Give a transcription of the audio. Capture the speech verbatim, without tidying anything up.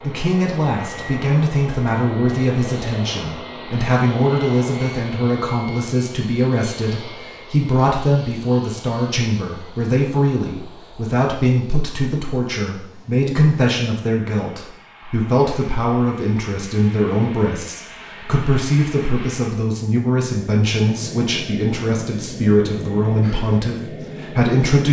The king at last began to think the matter worthy of his attention, and having ordered Elizabeth and her accomplices to be arrested, he brought them before the Star Chamber, where they freely, without being put to the torture, made confession of their guilt. Who felt the power of interest in their own breasts, could perceive the purpose of those numerous inventions which the interested spirit of the Roman pontiff had introduced